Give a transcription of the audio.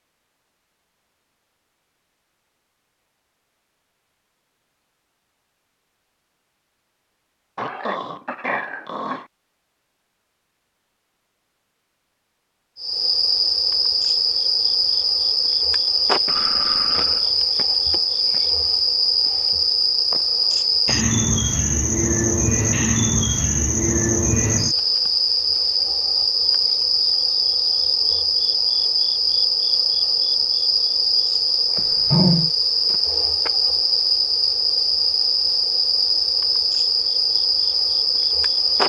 (no speech)